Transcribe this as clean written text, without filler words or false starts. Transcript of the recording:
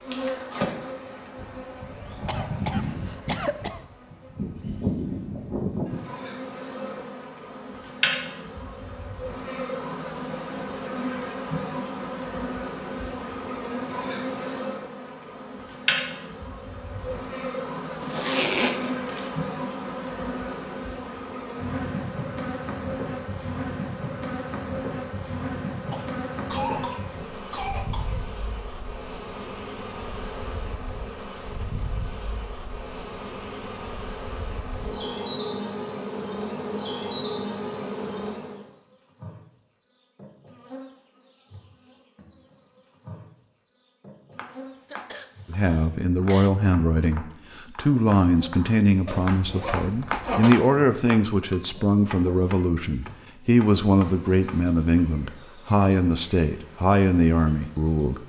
Have in the royal handwriting 2 lines containing a promise of pardon. In the order of things which had sprung from the Revolution, he was one of the great men of England, high in the state, high in the army, ruled.